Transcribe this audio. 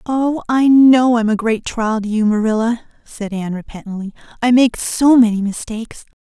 "Oh, I know I'm a great trial to you, Marilla," said Anne repentantly. "I make so many mistakes.